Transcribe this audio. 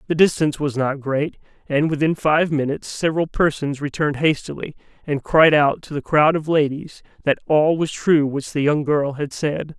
The distance was not great, and within 5 minutes several persons returned hastily, and cried out to the crowd of ladies that all was true which the young girl had said.